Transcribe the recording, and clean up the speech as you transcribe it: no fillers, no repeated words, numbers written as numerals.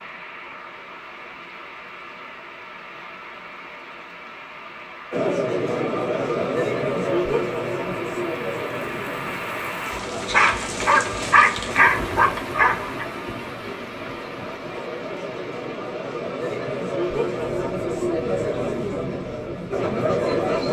(no speech)